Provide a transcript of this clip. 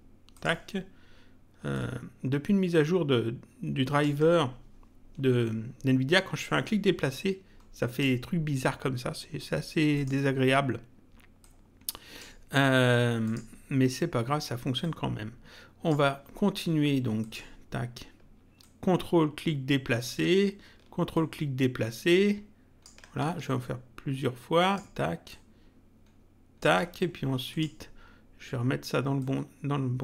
Tac. Depuis une mise à jour du driver de NVIDIA, quand je fais un clic déplacé, ça fait des trucs bizarres comme ça. C'est assez désagréable. Mais c'est pas grave, ça fonctionne quand même. On va continuer donc. Tac. CTRL, clic déplacé. CTRL, clic déplacé. Voilà, je vais en faire plusieurs fois. Tac. Tac. Et puis ensuite, je vais remettre ça dans le bon